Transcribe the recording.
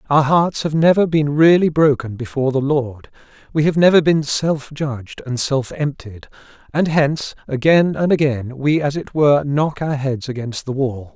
Our hearts have never been really broken before the Lord. We have never been self-judged and self-emptied, and hence, again and again, we, as it were, knock our heads against the wall.